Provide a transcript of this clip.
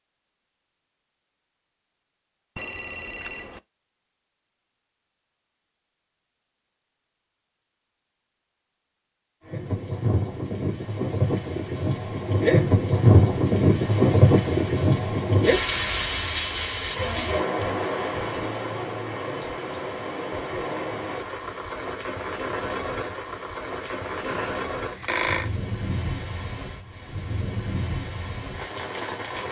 (no speech)